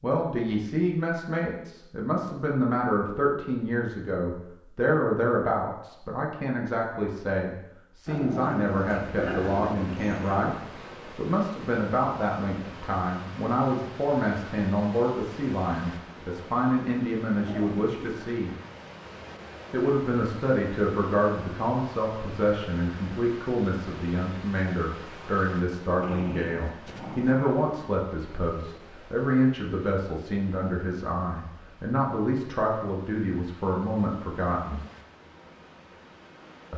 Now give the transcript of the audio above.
"Well, do ye see, messmates, it must have been the matter of 13 years ago, there or thereabouts, but I can't exactly say, seeing's I never have kept a log and can't write, but must have been about that length of time, when I was a foremast hand on board the Sea Lion, as fine an Indiaman as you would wish to see. It would have been a study to have regarded the calm self-possession and complete coolness of the young commander during this startling gale. He never once left his post. Every inch of the vessel seemed under his eye, and not the least trifle of duty was for a moment forgotten.